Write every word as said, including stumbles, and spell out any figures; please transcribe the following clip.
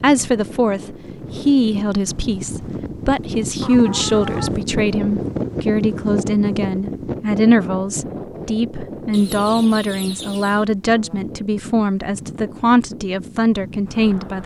As for the fourth, he held his peace, but his huge shoulders betrayed him. Purity closed in again. At intervals, deep and dull mutterings allowed a judgment to be formed as to the quantity of thunder contained by